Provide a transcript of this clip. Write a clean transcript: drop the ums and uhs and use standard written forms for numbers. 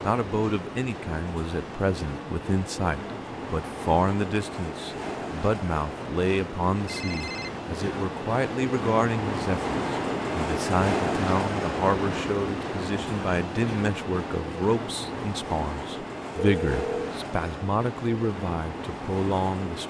Not a boat of any kind was at present within sight, but far in the distance, Budmouth lay upon the sea, as it were quietly regarding his efforts. And beside the town, the harbor showed its position by a dim meshwork of ropes and spars. Vigor spasmodically revived to prolong the